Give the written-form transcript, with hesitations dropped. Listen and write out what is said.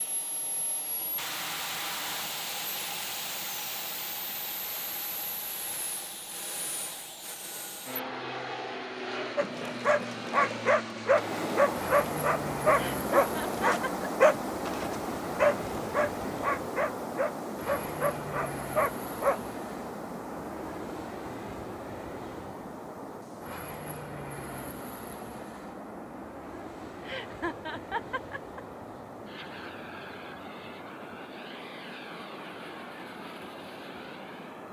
(no speech)